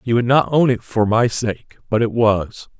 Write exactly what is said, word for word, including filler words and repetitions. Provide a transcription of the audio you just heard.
He would not own it for my sake, but it was.